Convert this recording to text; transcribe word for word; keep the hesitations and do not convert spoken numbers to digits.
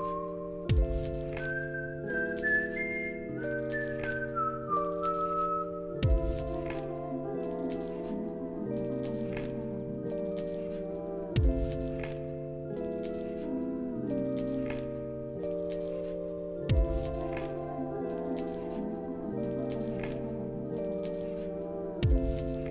(no speech)